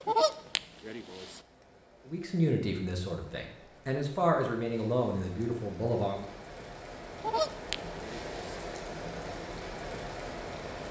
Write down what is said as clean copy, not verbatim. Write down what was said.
Ready, boys. Weeks in unity from this sort of thing. And as far as remaining alone in the beautiful boulevard.